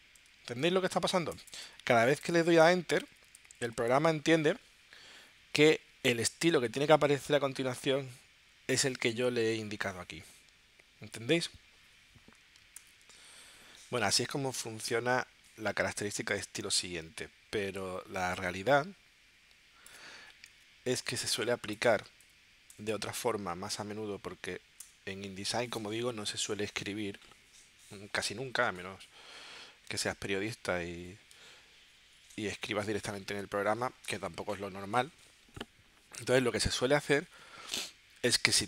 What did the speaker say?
¿Entendéis lo que está pasando? Cada vez que le doy a Enter, el programa entiende que el estilo que tiene que aparecer a continuación es el que yo le he indicado aquí. ¿Entendéis? Bueno, así es como funciona la característica de estilo siguiente, pero la realidad es que se suele aplicar de otra forma más a menudo, porque en InDesign, como digo, no se suele escribir casi nunca, a menos que seas periodista y escribas directamente en el programa, que tampoco es lo normal. Entonces lo que se suele hacer es que si